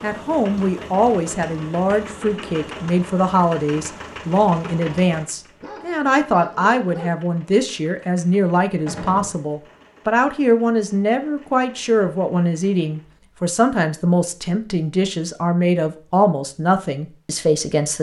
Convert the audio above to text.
At home, we always had a large fruitcake made for the holidays long in advance, and I thought I would have one this year as near like it as possible. But out here, one is never quite sure of what one is eating, for sometimes the most tempting dishes are made of almost nothing. His face against the